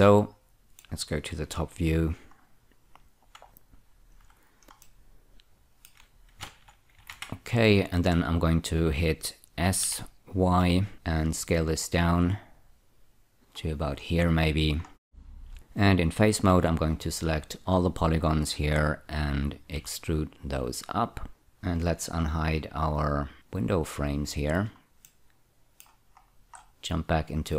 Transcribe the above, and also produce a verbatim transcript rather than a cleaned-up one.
So let's go to the top view. Okay, and then I'm going to hit S, Y and scale this down to about here maybe. And in face mode, I'm going to select all the polygons here and extrude those up. And let's unhide our window frames here. Jump back into